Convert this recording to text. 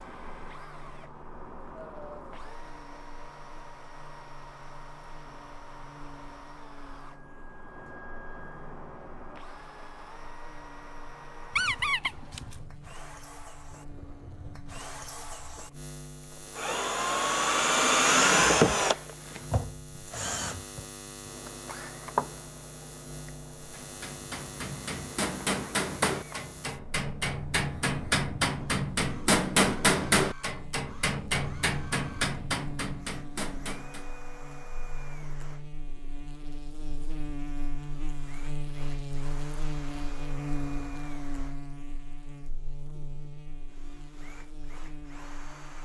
(no speech)